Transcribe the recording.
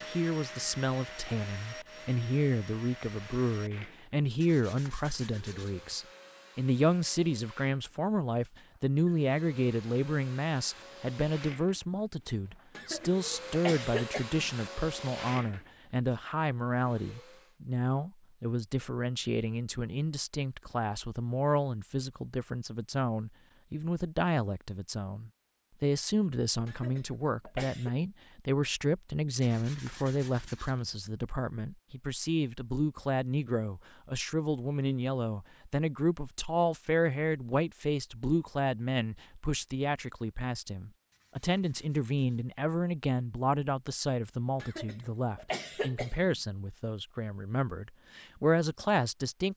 Here was the smell of tannin, and here the reek of a brewery, and here unprecedented reeks. In the young cities of Graham's former life, the newly aggregated laboring mass had been a diverse multitude, still stirred by the tradition of personal honor and a high morality. Now it was differentiating into an indistinct class with a moral and physical difference of its own, even with a dialect of its own. They assumed this on coming to work, but at night they were stripped and examined before they left the premises of the department. He perceived a blue-clad Negro, a shriveled woman in yellow, then a group of tall, fair-haired, white-faced, blue-clad men pushed theatrically past him. Attendants intervened and ever and again blotted out the sight of the multitude to the left, in comparison with those Graham remembered, whereas a class distinctly